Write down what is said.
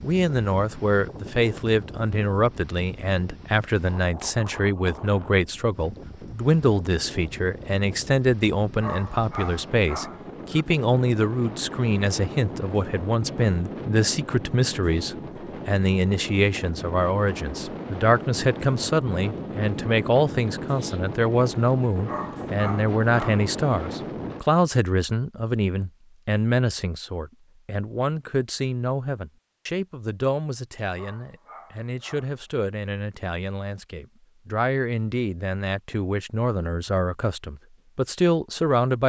We in the north, where the Faith lived uninterruptedly and after the 9th century with no great struggle, dwindled this feature and extended the open and popular space, keeping only the rood screen as a hint of what had once been the secret mysteries and the initiations of our origins. The darkness had come suddenly, and to make all things consonant there was no moon and there were not any stars. Clouds had risen of an even and menacing sort, and one could see no heaven. The shape of the dome was Italian, and it should have stood in an Italian landscape, drier indeed than that to which northerners are accustomed, but still surrounded by